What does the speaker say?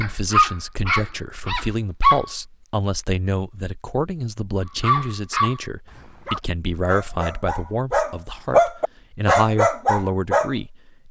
physicians conjecture from feeling the pulse unless they know that according as the blood changes its nature, it can be rarefied by the warmth of the heart in a higher or lower degree,